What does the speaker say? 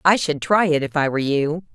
I should try it if I were you.